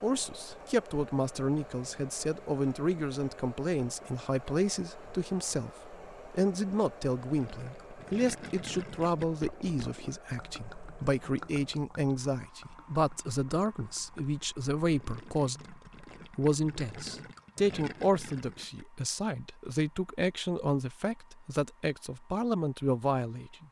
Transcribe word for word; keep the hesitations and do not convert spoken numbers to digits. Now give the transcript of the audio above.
Ursus kept what Master Nichols had said of intriguers and complaints in high places to himself, and did not tell Gwynplaine, lest it should trouble the ease of his acting by creating anxiety. But the darkness which the vapor caused was intense. Taking orthodoxy aside, they took action on the fact that Acts of Parliament were violated,